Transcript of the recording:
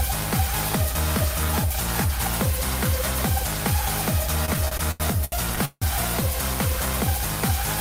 (no speech)